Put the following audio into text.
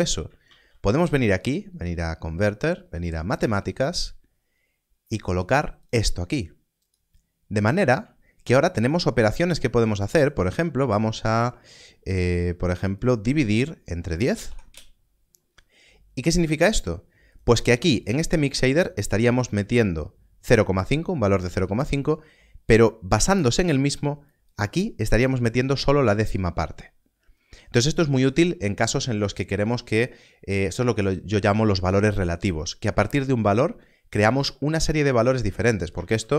eso. Podemos venir aquí, venir a Converter, venir a Matemáticas y colocar esto aquí. De manera que ahora tenemos operaciones que podemos hacer. Por ejemplo, vamos a, dividir entre 10. ¿Y qué significa esto? Pues que aquí, en este Mixshader, estaríamos metiendo 0,5, un valor de 0,5, pero basándose en el mismo, aquí estaríamos metiendo solo la décima parte. Entonces esto es muy útil en casos en los que queremos que, esto es lo que yo llamo los valores relativos, que a partir de un valor creamos una serie de valores diferentes, porque esto